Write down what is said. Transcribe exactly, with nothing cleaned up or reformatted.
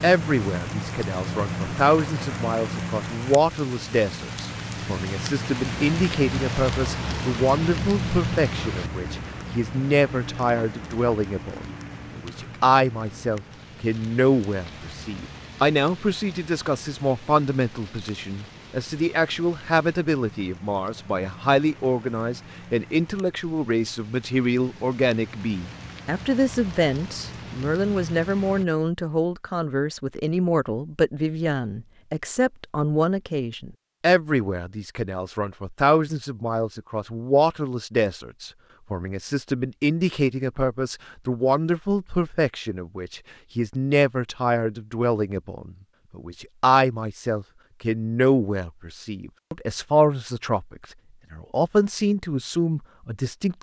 Everywhere these canals run for thousands of miles across waterless deserts, forming a system and indicating a purpose, the wonderful perfection of which he is never tired of dwelling upon, which I myself can nowhere perceive. I now proceed to discuss his more fundamental position as to the actual habitability of Mars by a highly organized and intellectual race of material organic beings. After this event, Merlin was never more known to hold converse with any mortal but Viviane, except on one occasion. Everywhere these canals run for thousands of miles across waterless deserts, forming a system and indicating a purpose, the wonderful perfection of which he is never tired of dwelling upon, but which I myself can nowhere perceive. As far as the tropics, and are often seen to assume a distinct